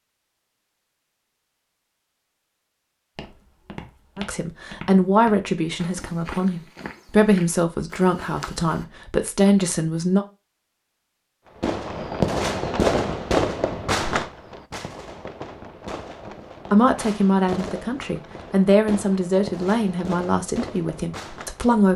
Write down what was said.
him, and why retribution has come upon him. Breber himself was drunk half the time, but Stangerson was not. I might take him right out into the country, and there in some deserted lane have my last interview with him, flung over